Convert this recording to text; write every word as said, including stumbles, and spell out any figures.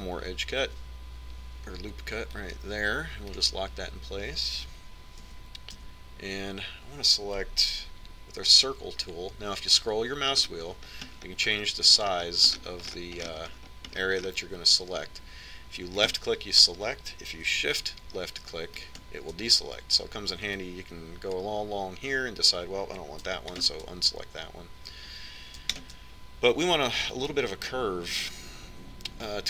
more edge cut, or loop cut right there, and we'll just lock that in place. And I want to select with our circle tool. Now if you scroll your mouse wheel, you can change the size of the uh, area that you're going to select. If you left click, you select. If you shift left click, it will deselect. So it comes in handy. You can go all along here and decide, well, I don't want that one, so unselect that one. But we want a, a little bit of a curve uh, to